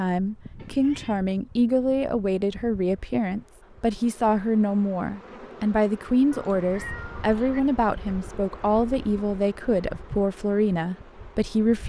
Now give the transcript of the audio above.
time, King Charming eagerly awaited her reappearance, but he saw her no more, and by the queen's orders, everyone about him spoke all the evil they could of poor Florina, but he refused